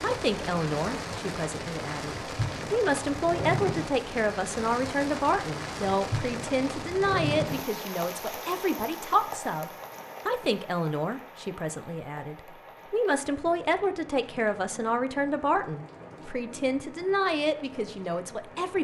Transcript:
I think, Eleanor, she presently added, we must employ Edward to take care of us on our return to Barton. Don't pretend to deny it, because you know it's what everybody talks of. I think, Eleanor, she presently added, we must employ Edward to take care of us on our return to Barton. Pretend to deny it, because you know it's what everybody